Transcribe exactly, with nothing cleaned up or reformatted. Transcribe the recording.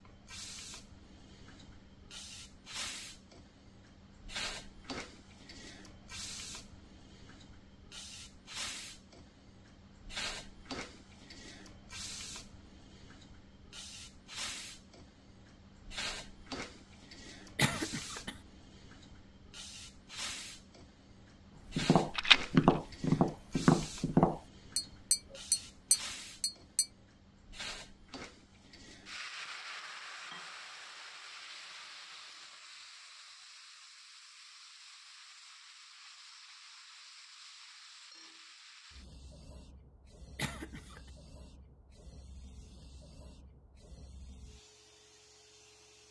(no speech)